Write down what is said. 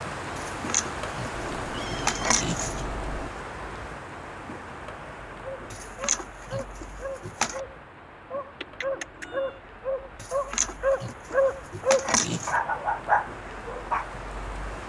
(no speech)